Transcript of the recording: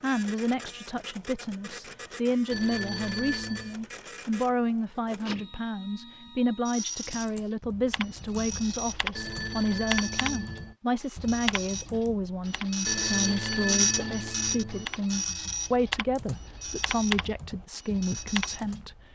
And as an extra touch of bitterness, the injured miller had recently, in borrowing the £500, been obliged to carry a little business to Wakem's office on his own account. My sister Maggie is always wanting to tell me stories, but they're stupid things. Way together that Tom rejected the scheme with contempt,